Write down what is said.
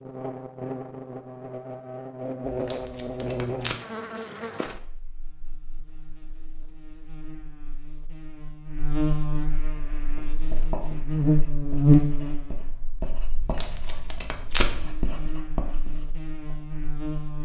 (no speech)